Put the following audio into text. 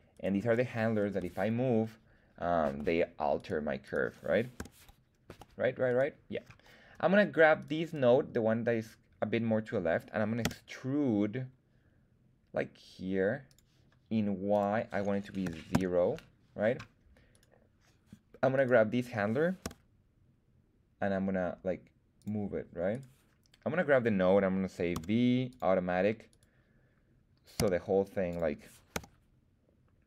And these are the handlers that if I move, they alter my curve, right? Right? Yeah. I'm going to grab this node, the one that is a bit more to the left, and I'm going to extrude like here. In Y, I want it to be 0, right? I'm going to grab this handler, and I'm going to like move it, right? I'm going to grab the node, I'm going to say V automatic, so the whole thing like